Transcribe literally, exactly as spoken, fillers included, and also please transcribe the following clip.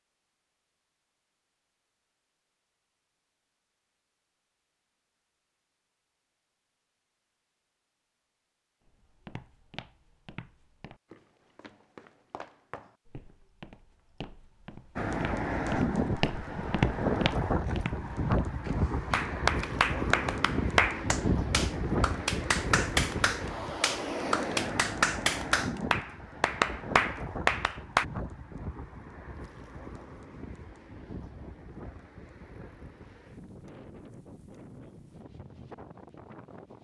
(no speech)